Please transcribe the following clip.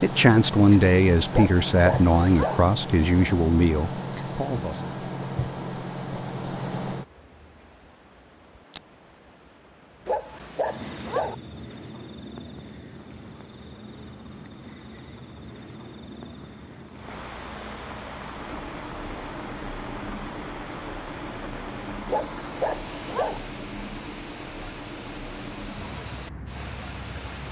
It chanced one day as Peter sat gnawing across his usual meal, Paul bustled.